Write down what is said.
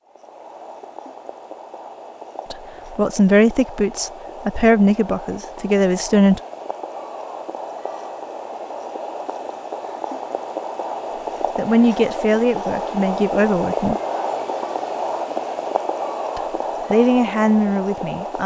brought some very thick boots, a pair of knickerbockers, together with stone and that when you get fairly at work you may give over working. Leaving a hand mirror with me,